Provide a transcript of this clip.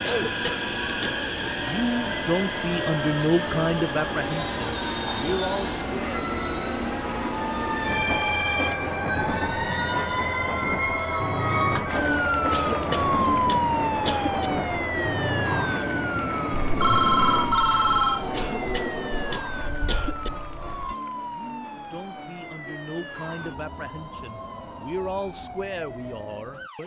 You don't be under no kind of apprehension. We're all square. Don't be under no kind of apprehension. We're all square, we are.